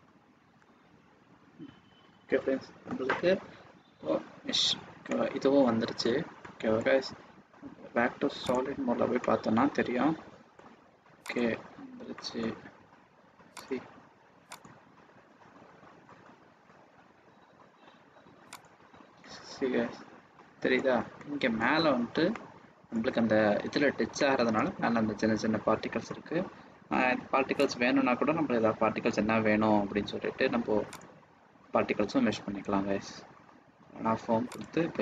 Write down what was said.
Okay friends, நம்மளுக்கு இதுவும் வந்துருச்சு. ஓகேவா கைஸ், பேக் டு சாலிட் மோடில் போய் பார்த்தோன்னா தெரியும். ஓகே வந்துருச்சு. தெரியுதா? இங்கே மேலே வந்துட்டு நம்மளுக்கு அந்த இதில் டச் ஆகிறதுனால மேலே அந்த சின்ன சின்ன பார்ட்டிகல்ஸ் இருக்குது. பார்ட்டிகல்ஸ் வேணும்னா கூட நம்ம ஏதாவது பார்ட்டிகல்ஸ் என்ன வேணும் அப்படின்னு சொல்லிட்டு நம்ம பார்ட்டிகல்ஸும் மெஷ் பண்ணிக்கலாம் கைஸ். நான் ஃபார்ம் கொடுத்து